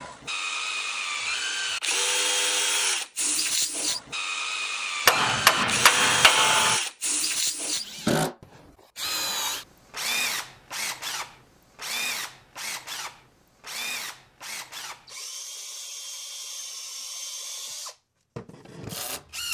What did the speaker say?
(no speech)